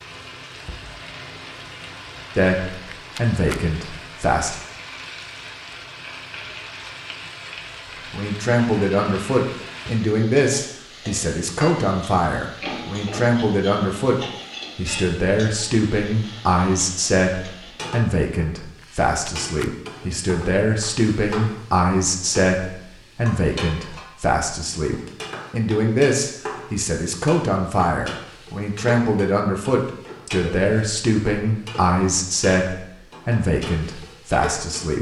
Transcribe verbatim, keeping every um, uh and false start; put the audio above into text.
Dead and vacant, fast. We trampled it underfoot. In doing this, he set his coat on fire. We trampled it underfoot. He stood there, stooping, eyes set and vacant, fast asleep. He stood there, stooping, eyes set and vacant, fast asleep. In doing this, he set his coat on fire. When he trampled it underfoot, stood there, stooping, eyes set and vacant, fast asleep.